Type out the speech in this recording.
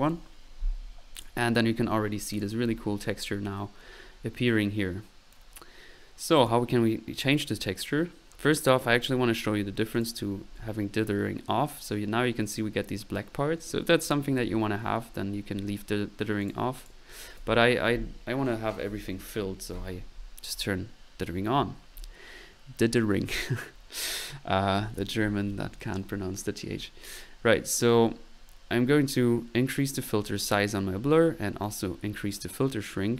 one. And then you can already see this really cool texture now appearing here. So how can we change this texture? First off, I actually want to show you the difference to having dithering off. So now you can see we get these black parts. So if that's something that you want to have, then you can leave the dithering off. But I want to have everything filled, so I just turn dithering on. Dithering. The German that can't pronounce the TH. Right, so I'm going to increase the filter size on my blur and also increase the filter shrink.